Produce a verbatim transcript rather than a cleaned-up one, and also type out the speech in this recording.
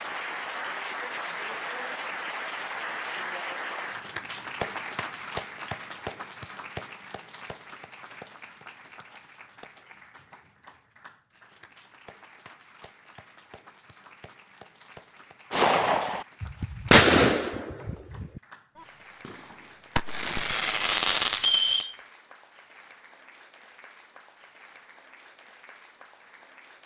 (no speech)